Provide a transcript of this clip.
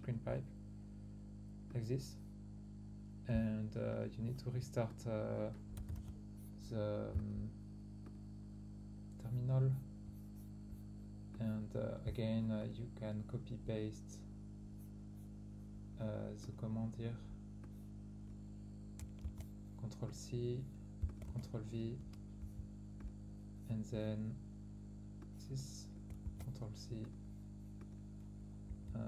green pipe like this, and you need to restart the terminal, and again you can copy paste the command here, Ctrl C, Ctrl V, and then this, Ctrl C,